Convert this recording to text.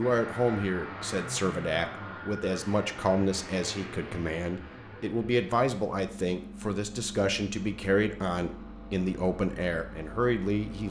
"You are at home here," said Servadac, with as much calmness as he could command. "It will be advisable, I think, for this discussion to be carried on in the open air," and hurriedly he